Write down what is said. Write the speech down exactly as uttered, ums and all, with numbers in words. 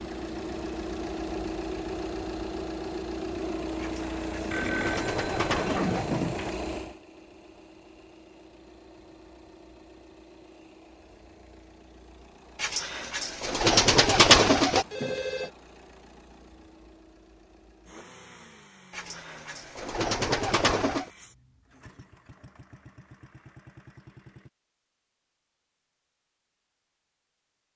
(no speech)